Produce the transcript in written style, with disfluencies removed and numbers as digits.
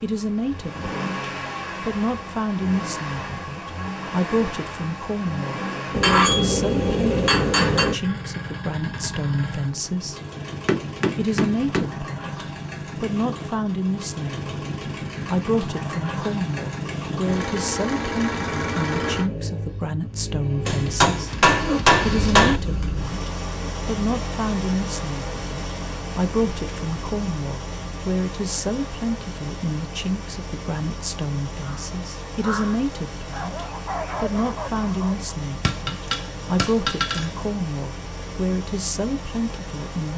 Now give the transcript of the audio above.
It is a native fruit, but not found in this neighbourhood. I brought it from Cornwall. It is so plentiful in the chinks of the granite stone fences. It is a native plant, but not found in this neighbourhood. I brought it from Cornwall, where it is so plentiful in the chinks of the granite stone fences. It is a native plant, but not found in this neighbourhood. I brought it from Cornwall, where it is so plentiful in the chinks of the granite stone fences. It is a native plant, but not found in this neighbourhood. I brought it from Cornwall, where it is so plentiful in